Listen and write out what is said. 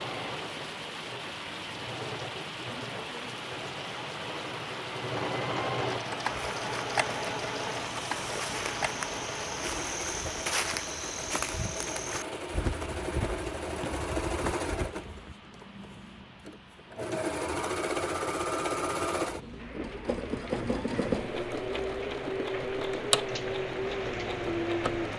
(no speech)